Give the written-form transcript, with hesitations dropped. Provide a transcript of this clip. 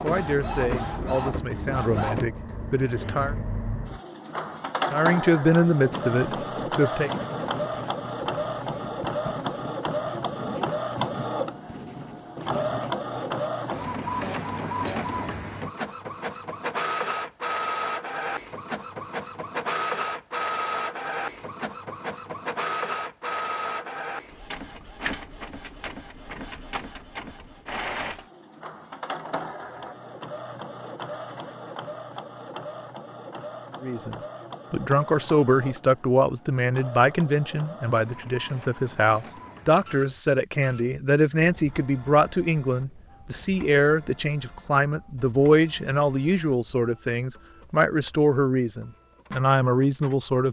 For I dare say all this may sound romantic, but it is tiring to have been in the midst of it, to have taken reason. But drunk or sober, he stuck to what was demanded by convention and by the traditions of his house. Doctors said at Kandy that if Nancy could be brought to England, the sea air, the change of climate, the voyage, and all the usual sort of things might restore her reason. And I am a reasonable sort of